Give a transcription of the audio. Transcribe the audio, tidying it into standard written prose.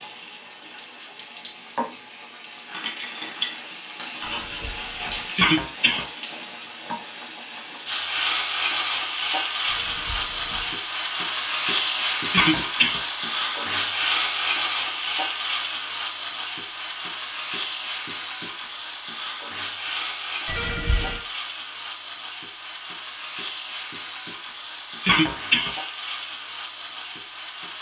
(no speech)